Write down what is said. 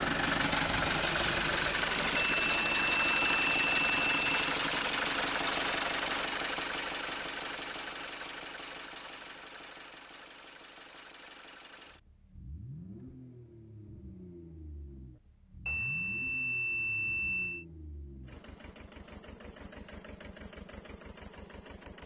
(no speech)